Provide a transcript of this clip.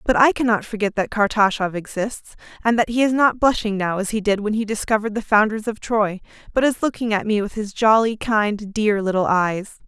But I cannot forget that Kartashov exists, and that he is not blushing now as he did when he discovered the founders of Troy, but is looking at me with his jolly, kind, dear little eyes.